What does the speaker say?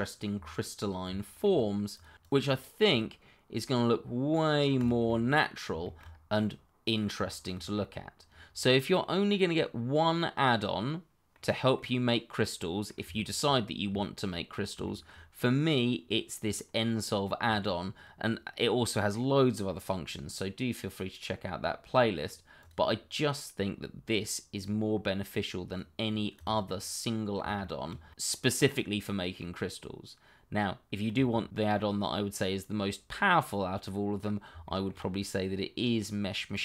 interesting crystalline forms, which I think is going to look way more natural and interesting to look at. So if you're only going to get one add-on to help you make crystals, if you decide that you want to make crystals, for me it's this NSolve add-on, and it also has loads of other functions, so do feel free to check out that playlist. But I just think that this is more beneficial than any other single add-on specifically for making crystals. Now, if you do want the add-on that I would say is the most powerful out of all of them, I would probably say that it is Mesh Machine.